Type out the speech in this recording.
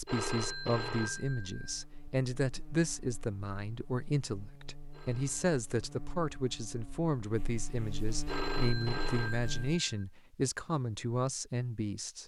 species of these images, and that this is the mind or intellect. And he says that the part which is informed with these images, namely the imagination, is common to us and beasts.